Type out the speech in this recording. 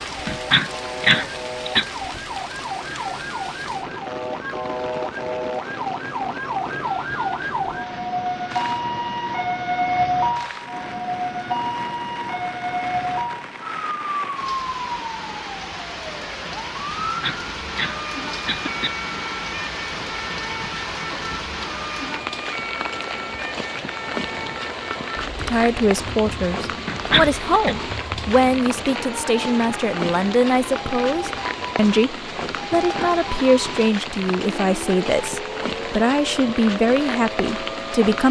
Tied to his quarters. What is home? When you speak to the station master at London, I suppose? Angie, let it not appear strange to you if I say this, but I should be very happy to become